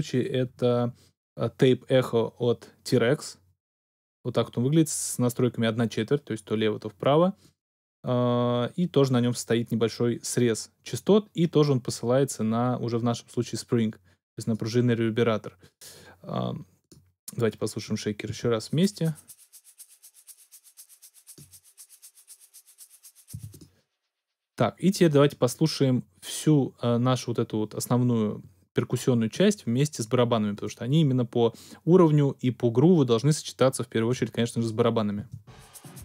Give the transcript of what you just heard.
это Tape Echo от T-Rex. Вот так вот он выглядит, с настройками 1/4, то есть то лево, то вправо. И тоже на нем стоит небольшой срез частот, и тоже он посылается на, уже в нашем случае, Spring, то есть на пружинный ревербератор. Давайте послушаем шейкер еще раз вместе. Так, и теперь давайте послушаем всю нашу вот эту вот основную перкуссионную часть вместе с барабанами, потому что они именно по уровню и по груву должны сочетаться в первую очередь, конечно же, с барабанами.